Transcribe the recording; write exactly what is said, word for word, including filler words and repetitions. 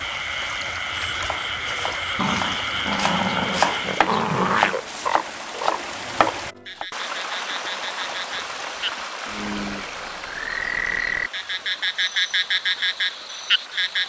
(no speech)